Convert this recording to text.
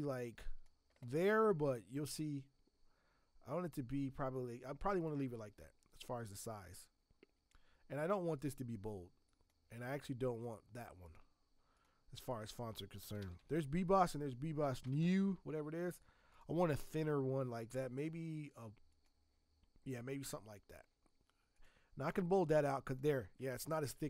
like there, but you'll see. I want it to be probably, I probably want to leave it like that as far as the size. And I don't want this to be bold. And I actually don't want that one as far as fonts are concerned. There's BBoss and there's BBoss New, whatever it is. I want a thinner one like that. Maybe maybe something like that. Now I can bold that out because there, yeah, it's not as thick